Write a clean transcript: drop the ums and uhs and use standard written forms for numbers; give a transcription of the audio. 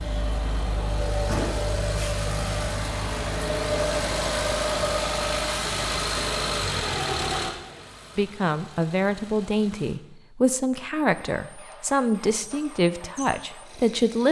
Become a veritable dainty with some character, some distinctive touch that should lift